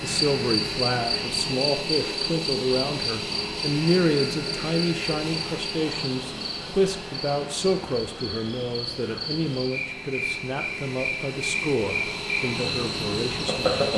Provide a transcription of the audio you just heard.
The silvery flat of small fish twinkled around her, and myriads of tiny shining crustaceans whisked about so close to her nose that at any moment she could have snapped them up by the score into her voracious mouth.